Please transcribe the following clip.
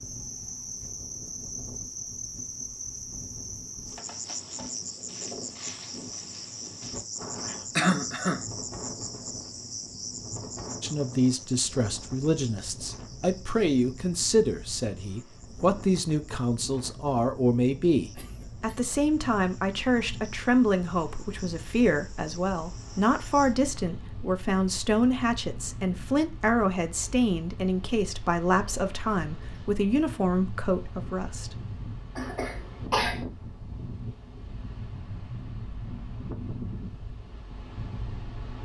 Of these distressed religionists. I pray you consider, said he, what these new counsels are or may be. At the same time I cherished a trembling hope, which was a fear as well. Not far distant were found stone hatchets and flint arrowheads stained and encased by lapse of time with a uniform coat of rust.